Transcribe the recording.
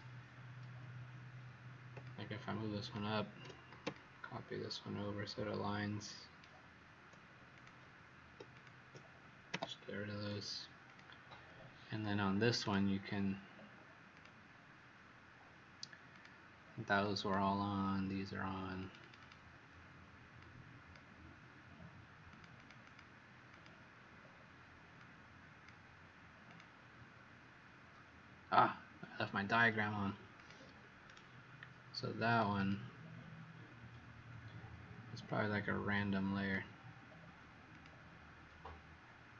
Like if I move this one up, copy this one over so it aligns, just get rid of those. And then on this one you can, those were all on, these are on. Ah, I left my diagram on. So that one is probably like a random layer.